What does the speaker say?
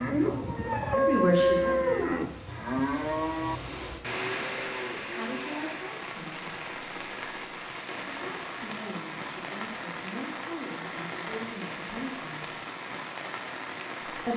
Everywhere she went.